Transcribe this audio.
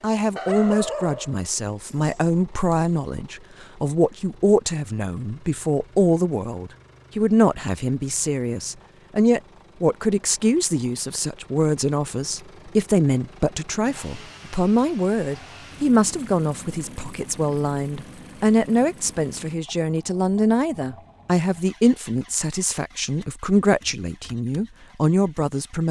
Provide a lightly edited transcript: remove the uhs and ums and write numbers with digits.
I have almost grudged myself my own prior knowledge of what you ought to have known before all the world. You would not have him be serious, and yet what could excuse the use of such words and offers, if they meant but to trifle? Upon my word, he must have gone off with his pockets well lined, and at no expense for his journey to London either. I have the infinite satisfaction of congratulating you on your brother's promotion.